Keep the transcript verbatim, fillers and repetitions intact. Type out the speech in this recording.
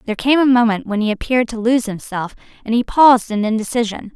There came a moment when he appeared to lose himself, and he paused in indecision.